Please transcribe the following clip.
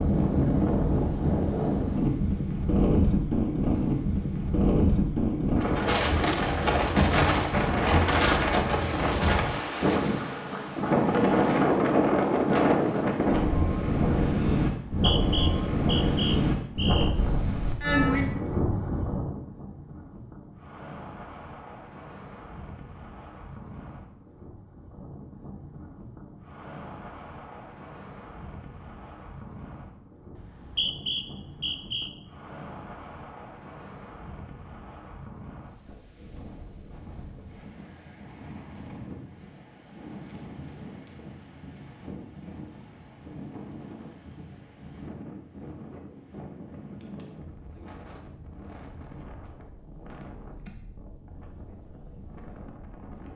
(no speech)